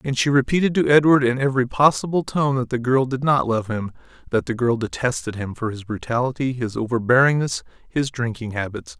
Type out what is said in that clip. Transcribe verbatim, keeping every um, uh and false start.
and she repeated to Edward in every possible tone that the girl did not love him, that the girl detested him for his brutality, his overbearingness, his drinking habits.